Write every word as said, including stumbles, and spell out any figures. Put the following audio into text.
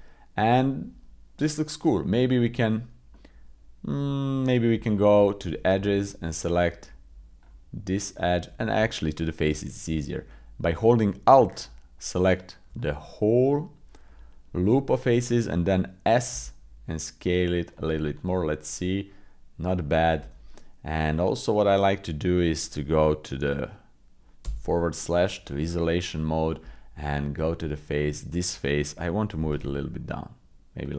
And this looks cool. Maybe we can mm, maybe we can go to the edges and select this edge, and actually to the faces it's easier. By holding Alt, select the whole loop of faces and then S and scale it a little bit more. Let's see, not bad. And also what I like to do is to go to the forward slash to isolation mode and go to the face, this face. I want to move it a little bit down, maybe